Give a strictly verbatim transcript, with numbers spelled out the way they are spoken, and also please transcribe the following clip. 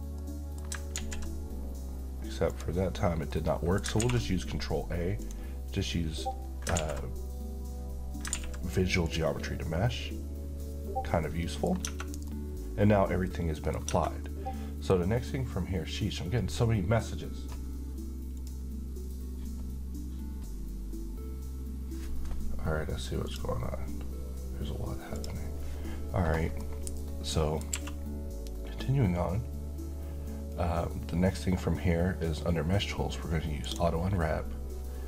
Except for that time it did not work, so we'll just use Control A. Just use uh, visual geometry to mesh. Kind of useful. And now everything has been applied. So the next thing from here, sheesh, I'm getting so many messages. Alright, I see what's going on. There's a lot happening. Alright, so continuing on. Um, the next thing from here is under mesh tools, we're going to use auto unwrap.